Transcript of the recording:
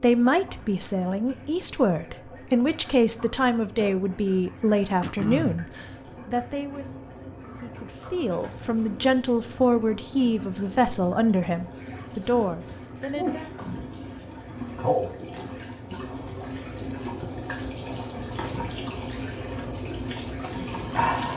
they might be sailing eastward, in which case the time of day would be late afternoon. He could feel from the gentle forward heave of the vessel under him, the door. Then cold.